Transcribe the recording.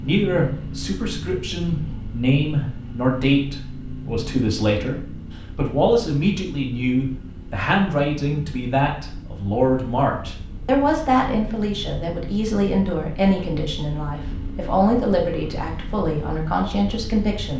Neither superscription, name, nor date was to this letter, but Wallace immediately knew the handwriting to be that of Lord March. There was that in Felicia that would easily endure any condition in life, if only the liberty to act fully on her conscientious convictions